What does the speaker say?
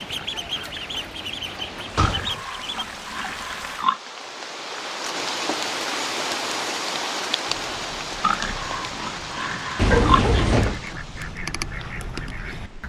(no speech)